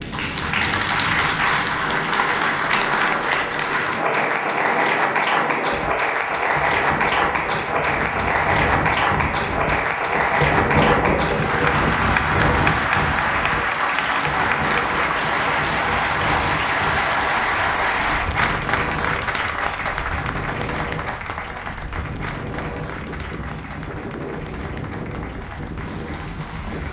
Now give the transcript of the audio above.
(no speech)